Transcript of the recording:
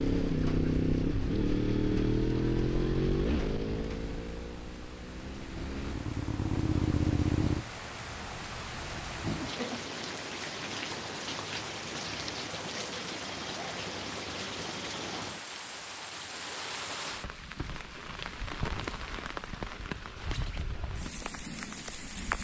(no speech)